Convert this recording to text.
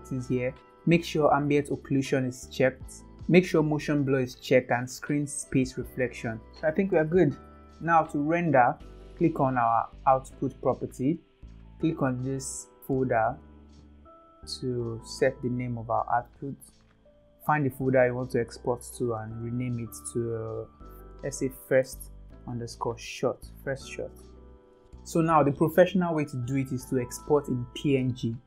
settings here, make sure ambient occlusion is checked, make sure motion blur is checked, and screen space reflection. So I think we are good. Now to render, click on our output property, click on this folder to set the name of our output, find the folder you want to export to and rename it to let's say first_shot. So now the professional way to do it is to export in PNG.